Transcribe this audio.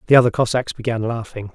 The other Cossacks began laughing.